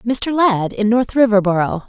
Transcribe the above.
Mr. Ladd in North Riverboro.